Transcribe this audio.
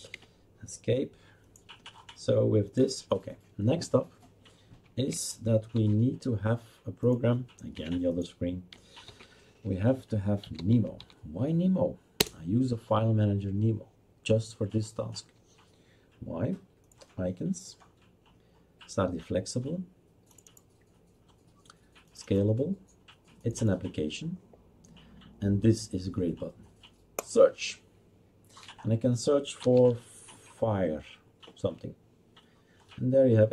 Escape. So with this, okay, next up is that we need to have a program, again the other screen, we have to have Nemo. Why Nemo? I use a file manager Nemo just for this task. Why? Icons, Stardy flexible, scalable, it's an application, and this is a great button. Search, and I can search for fire something, and there you have